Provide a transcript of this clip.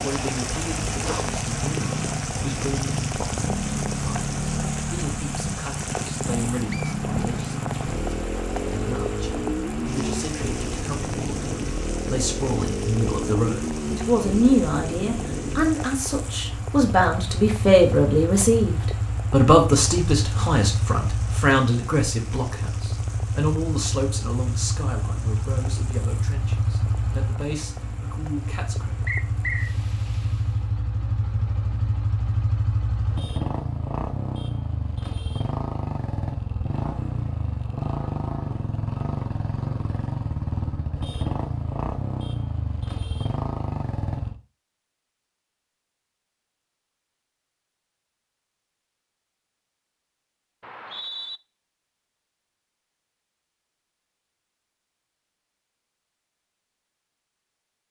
foi demitido e foi os casos estão ready. They sprawl in the middle of the road. It was a new idea, and as such was bound to be favourably received. But above the steepest, highest front frowned an aggressive blockhouse, and on all the slopes and along the skyline were rows of yellow trenches, and at the base a cool cat's cradle.